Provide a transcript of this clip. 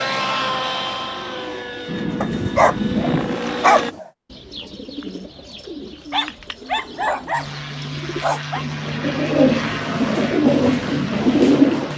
(no speech)